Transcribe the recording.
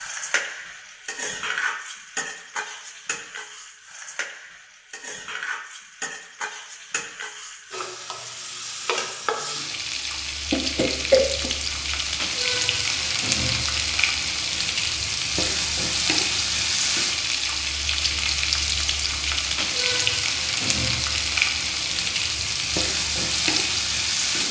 (no speech)